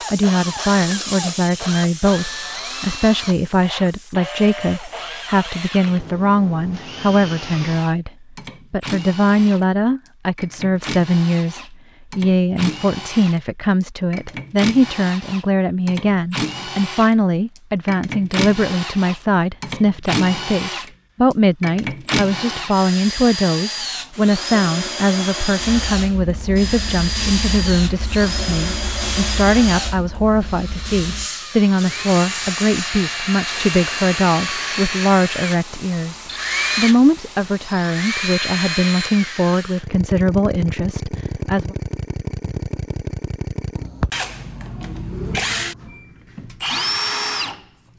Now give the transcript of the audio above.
I do not aspire or desire to marry both, especially if I should, like Jacob, have to begin with the wrong one, however tender-eyed. But for divine Yoletta, I could serve 7 years, yea, and 14 if it comes to it. Then he turned and glared at me again, and finally, advancing deliberately to my side, sniffed at my face. About midnight, I was just falling into a doze, when a sound, as of a person coming with a series of jumps into the room, disturbed me, and starting up, I was horrified to see, sitting on the floor, a great beast much too big for a dog, with large erect ears. The moment of retiring, to which I had been looking forward with considerable interest, as